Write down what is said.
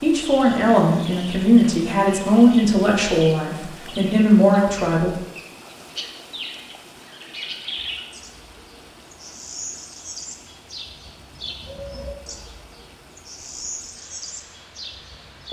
Each foreign element in a community had its own intellectual life, an immemorial tribal.